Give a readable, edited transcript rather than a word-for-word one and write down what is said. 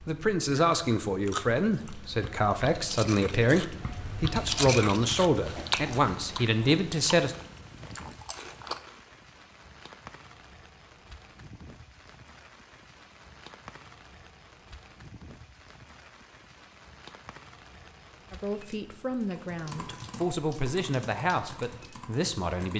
"The Prince is asking for you, friend," said Carfax, suddenly appearing. He touched Robin on the shoulder. At once he had endeavoured to satisfy... several feet from the ground. Forcible position of the house, but this might only be